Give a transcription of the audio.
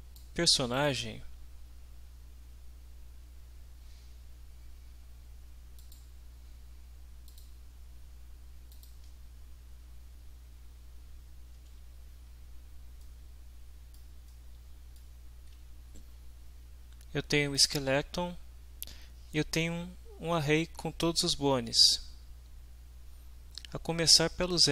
personagem eu tenho o skeleton e eu tenho um array com todos os bones, a começar pelo 0.